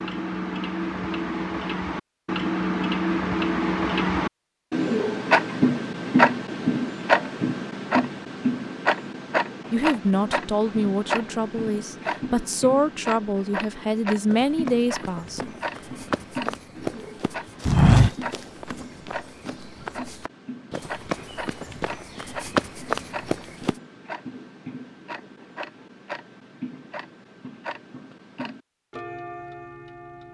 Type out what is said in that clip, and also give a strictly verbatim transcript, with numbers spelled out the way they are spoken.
You have not told me what your trouble is, but sore trouble you have had these many days past.